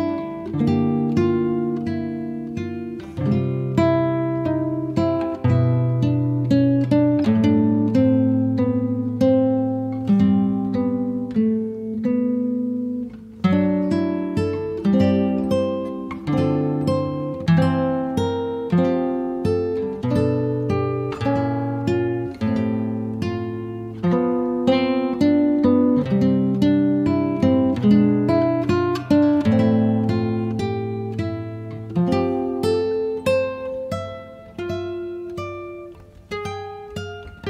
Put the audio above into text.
(no speech)